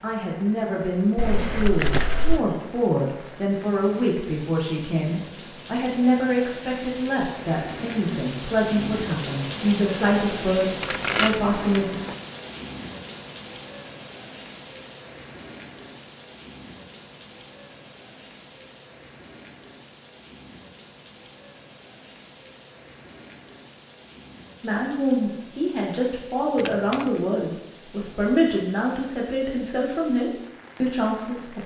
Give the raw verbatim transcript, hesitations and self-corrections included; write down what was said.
I had never been more blue, more bored, than for a week before she came. I had never expected less that anything pleasant would happen. Neither flighted bird nor passing man whom he had just followed around the world was permitted now to separate himself from him. Few chances of